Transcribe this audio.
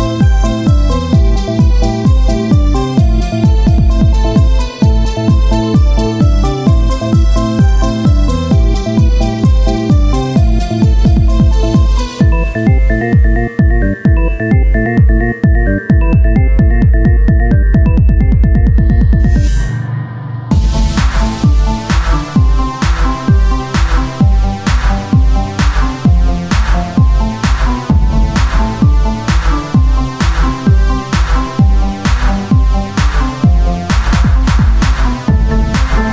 (no speech)